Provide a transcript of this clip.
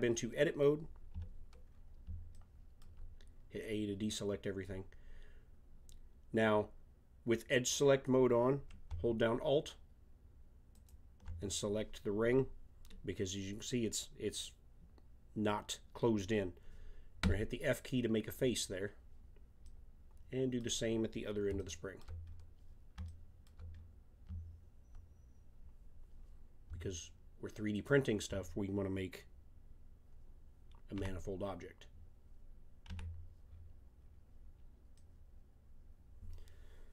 into edit mode, hit A to deselect everything. Now with edge select mode on, hold down Alt and select the ring, because as you can see it's not closed in. We're going to hit the F key to make a face there, and do the same at the other end of the spring, because we're 3D printing stuff, we want to make a manifold object.